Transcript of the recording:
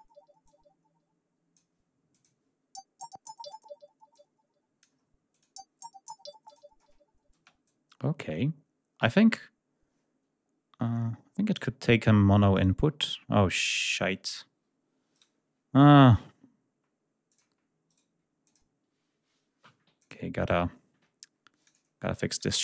Okay. I think it could take a mono input. Oh, shite. Okay, gotta fix this